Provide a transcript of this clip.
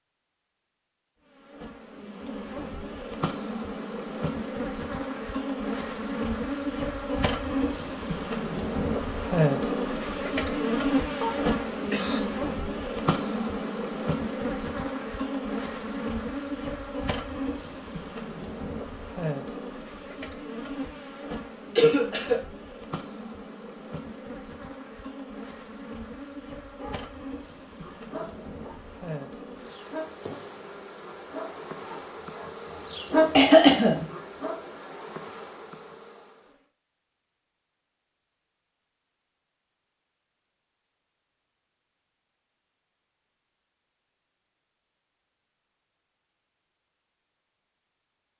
Evet. Evet. Evet.